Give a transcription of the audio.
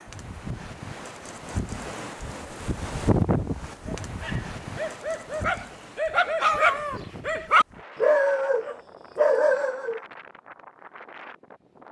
(no speech)